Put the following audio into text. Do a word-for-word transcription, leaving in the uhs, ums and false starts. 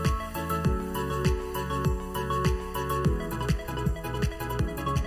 (no speech)